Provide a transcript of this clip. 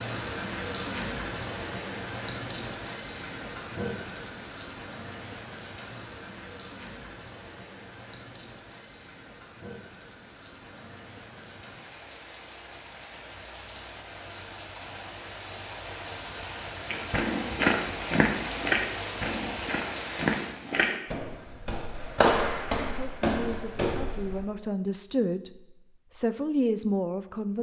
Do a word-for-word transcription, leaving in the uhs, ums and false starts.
We were not understood. Several years more of conversation